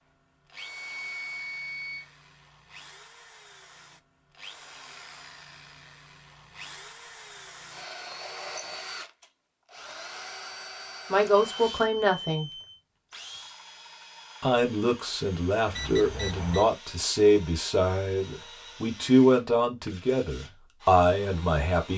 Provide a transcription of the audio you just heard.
My ghost will claim nothing. Kind looks and laughter and naught to say beside, we two went on together, I and my happy